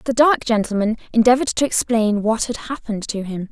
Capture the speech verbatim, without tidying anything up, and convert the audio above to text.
The Dark Gentleman endeavoured to explain what had happened to him.